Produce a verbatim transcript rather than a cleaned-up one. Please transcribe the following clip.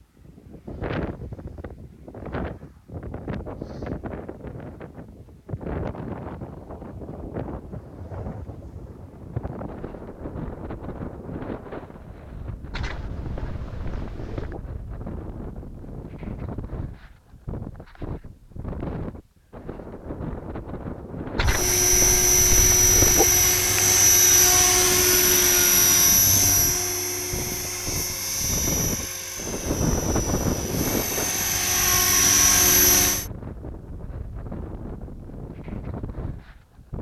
(no speech)